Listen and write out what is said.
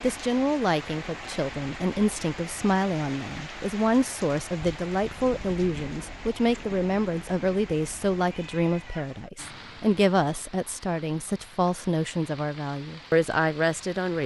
This general liking for children and instinct of smiling on them is one source of the delightful illusions which make the remembrance of early days so like a dream of paradise, and give us, at starting, such false notions of our value. As I rested on